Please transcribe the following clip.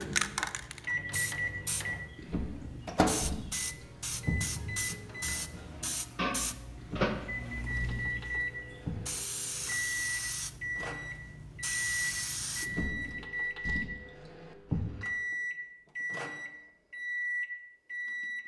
(no speech)